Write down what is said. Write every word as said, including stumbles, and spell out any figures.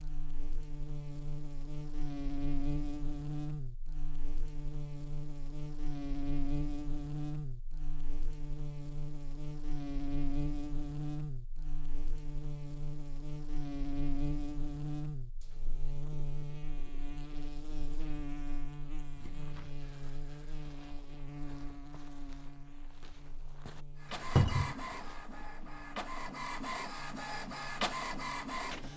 (no speech)